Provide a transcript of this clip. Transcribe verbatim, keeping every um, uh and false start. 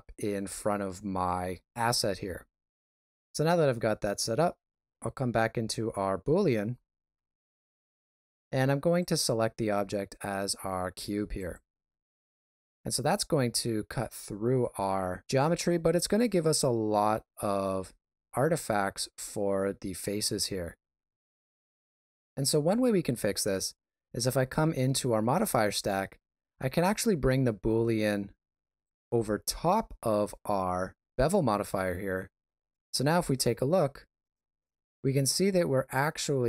in front of my asset here. So now that I've got that set up, I'll come back into our Boolean, and I'm going to select the object as our cube here. And so that's going to cut through our geometry, but it's going to give us a lot of artifacts for the faces here. And so one way we can fix this is if I come into our modifier stack, I can actually bring the Boolean over top of our bevel modifier here. So now if we take a look, we can see that we're actually